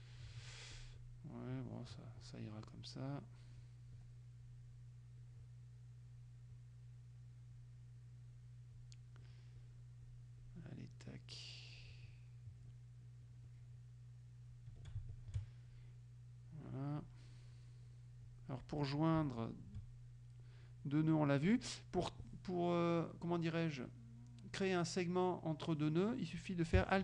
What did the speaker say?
Ouais, bon, ça ira comme ça. Allez, tac. Voilà. Alors pour joindre deux nœuds, on l'a vu. Pour comment dirais-je, créer un segment entre deux nœuds, il suffit de faire Alt